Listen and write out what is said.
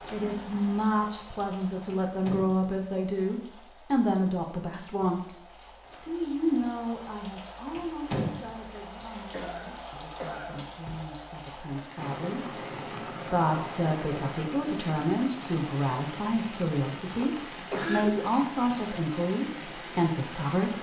It is much pleasanter to let them grow up as they do, and then adopt the best ones. Do you know, I have almost decided that one day I will become Queen, said the Prince sadly. But Becafico, determined to gratify his curiosity, made all sorts of inquiries and discovered